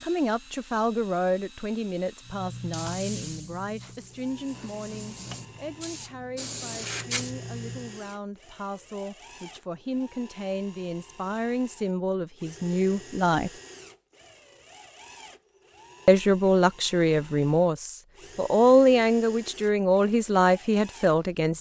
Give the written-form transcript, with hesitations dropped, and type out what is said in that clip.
Coming up Trafalgar Road at 20 minutes past 9 in the bright, astringent morning, Edwin carried by a string a little round parcel which for him contained the inspiring symbol of his new life. Pleasurable luxury of remorse for all the anger which during all his life he had felt against